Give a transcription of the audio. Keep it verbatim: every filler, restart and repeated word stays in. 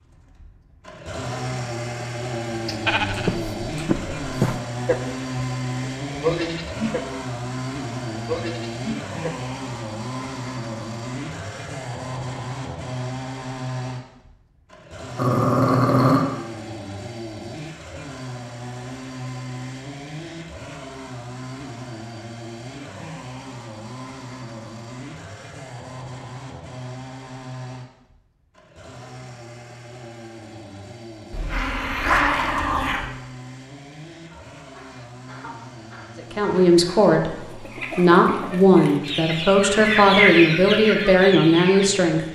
Count Williams Court, not one that approached her father in the ability of bearing on manly strength.